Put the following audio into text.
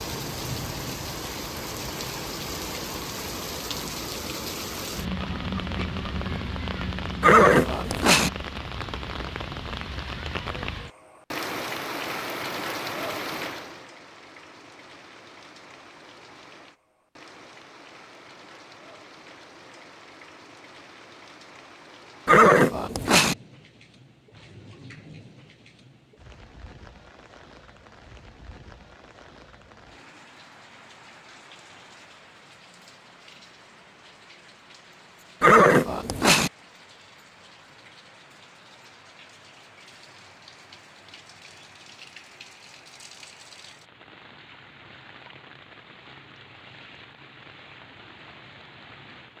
(no speech)